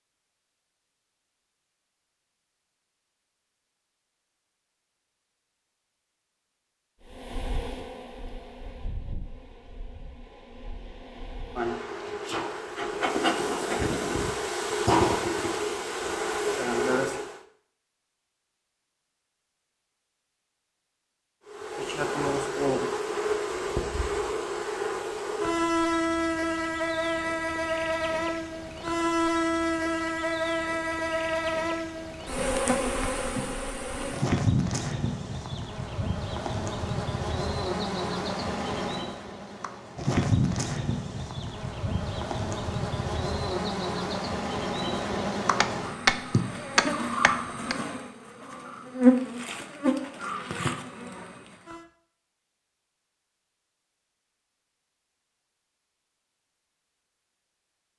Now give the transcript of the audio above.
(no speech)